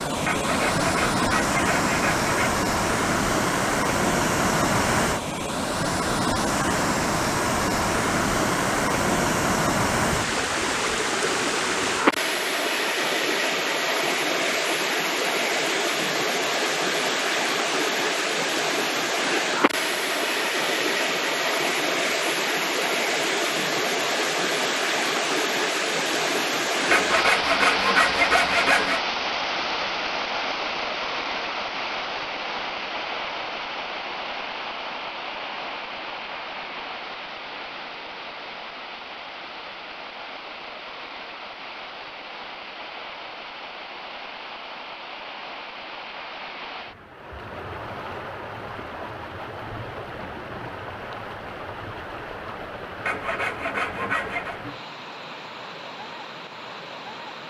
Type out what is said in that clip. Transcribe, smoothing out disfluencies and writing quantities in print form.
(no speech)